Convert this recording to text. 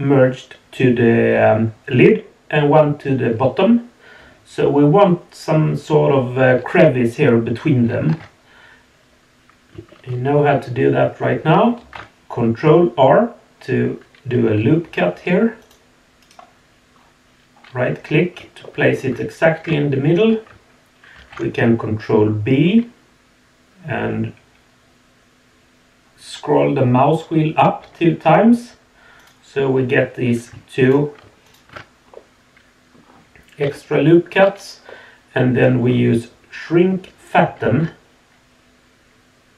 merged to the lid and one to the bottom. So we want some sort of crevice here between them. You know how to do that right now. Control R to do a loop cut here. Right click to place it exactly in the middle. We can Control B and scroll the mouse wheel up 2 times. So we get these 2 extra loop cuts, and then we use Shrink Fatten